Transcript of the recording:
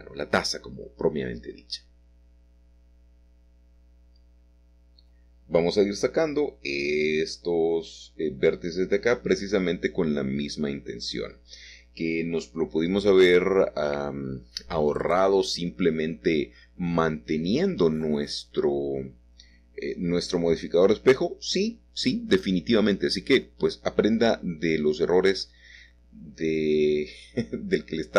la tasa como propiamente dicha. Vamos a ir sacando estos vértices de acá precisamente con la misma intención, que nos lo pudimos haber ahorrado simplemente manteniendo nuestro modificador espejo. Sí, definitivamente. Así que pues aprenda de los errores del que le está